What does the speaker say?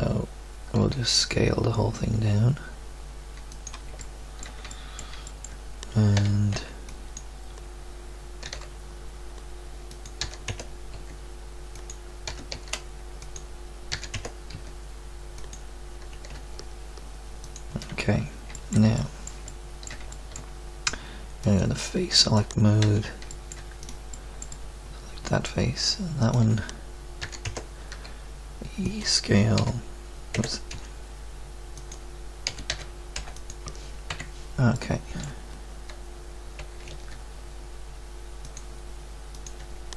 So we'll just scale the whole thing down. And okay, now the face select mode, select that face, and that one, E scale, oops. Okay.